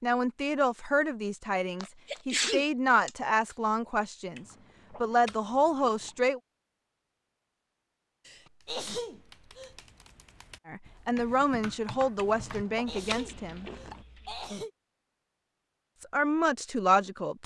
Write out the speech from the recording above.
Now when Theodulf heard of these tidings, he stayed not to ask long questions, but led the whole host straight. And the Romans should hold the western bank against him. Are much too logical